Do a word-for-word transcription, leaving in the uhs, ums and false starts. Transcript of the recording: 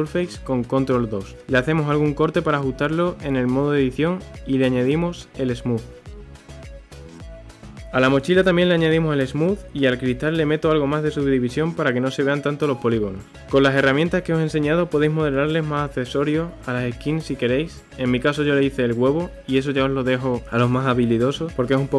Surface con control dos. Le hacemos algún corte para ajustarlo en el modo de edición y le añadimos el Smooth. A la mochila también le añadimos el Smooth y al cristal le meto algo más de subdivisión para que no se vean tanto los polígonos. Con las herramientas que os he enseñado podéis modelarles más accesorios a las skins si queréis. En mi caso yo le hice el huevo y eso ya os lo dejo a los más habilidosos porque es un poco